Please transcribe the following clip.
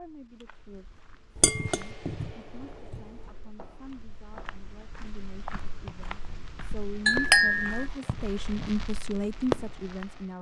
may be the truth. It must depend upon some bizarre and rare combination of events, so we need to have no hesitation in postulating such events in our